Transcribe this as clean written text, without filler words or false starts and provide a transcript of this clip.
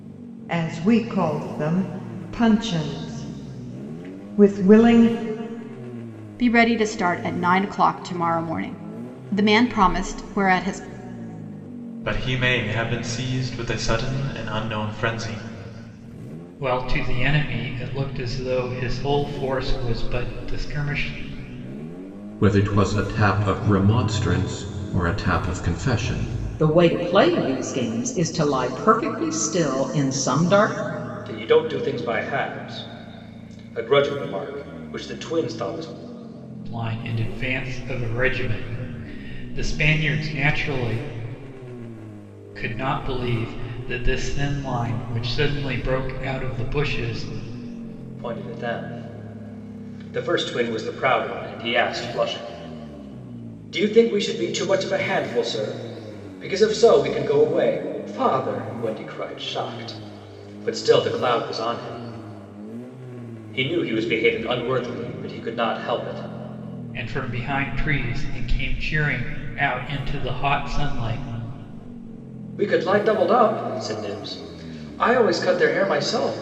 as we called them, puncheons, with willing... Be ready to start at 9 o'clock tomorrow morning. The man promised, whereat his... But he may have been seized with a sudden and unknown frenzy. While to the enemy it looked as though his whole force was but to skirmish. Whether 'twas a tap of remonstrance or a tap of confession. The way to play these games is to lie perfectly still in some dark... You don't do things by halves. A grudging remark, which the twins thought was... line in advance of a regiment. The Spaniards naturally could not believe that this thin line, which suddenly broke out of the bushes, pointed at them. The first twin was the proud one, and he asked, flushing, "Do you think we should be too much of a handful, sir? Because if so, we can go away." "Father," Wendy cried, shocked. But still the cloud was on him. He knew he was behaving unworthily, but he could not help it. And from behind trees it came cheering out into the hot sunlight. "We could lie doubled up," said Nibs. "I always cut their hair myself,